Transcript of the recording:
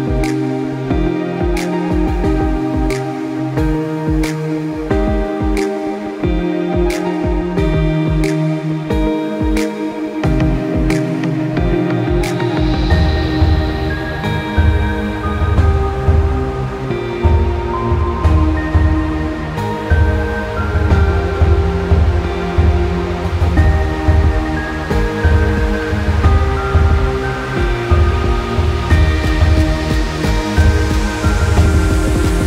(no speech)